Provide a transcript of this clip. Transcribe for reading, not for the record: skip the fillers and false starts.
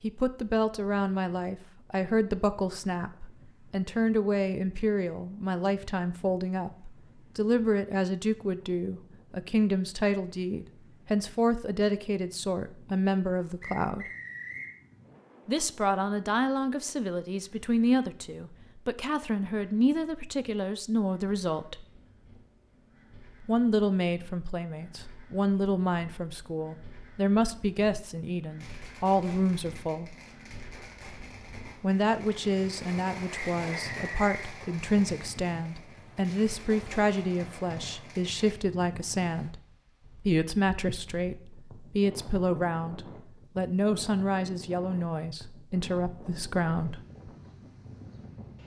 He put the belt around my life. I heard the buckle snap, and turned away imperial, my lifetime folding up, deliberate as a duke would do, a kingdom's title deed, henceforth a dedicated sort, a member of the cloud. This brought on a dialogue of civilities between the other two, but Catherine heard neither the particulars nor the result. One little maid from playmates, one little mind from school. There must be guests in Eden. All the rooms are full. When that which is and that which was, apart, intrinsic stand, and this brief tragedy of flesh is shifted like a sand, be its mattress straight, be its pillow round, let no sunrise's yellow noise interrupt this ground.